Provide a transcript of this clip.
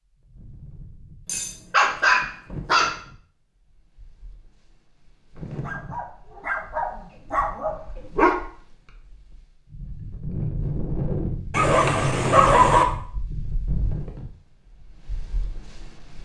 (no speech)